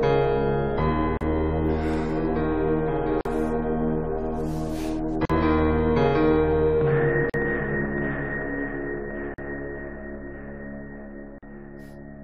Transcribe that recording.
(no speech)